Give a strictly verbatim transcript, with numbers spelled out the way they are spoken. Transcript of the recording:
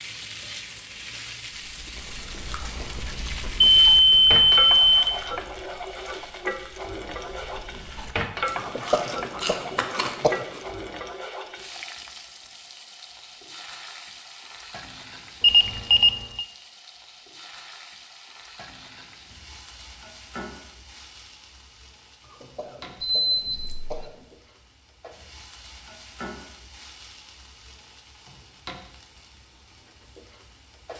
(no speech)